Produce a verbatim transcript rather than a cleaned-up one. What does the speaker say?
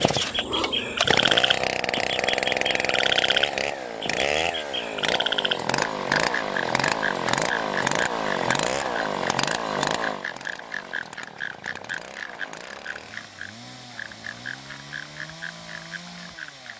(no speech)